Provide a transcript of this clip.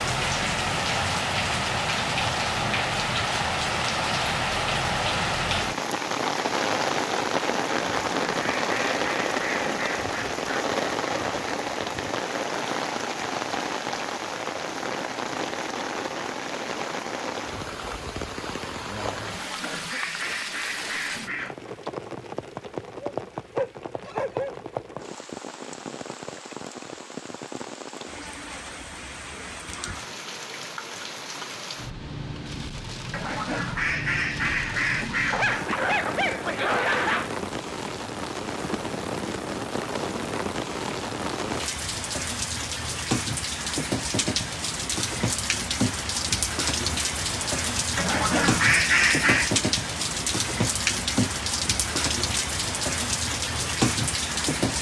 (no speech)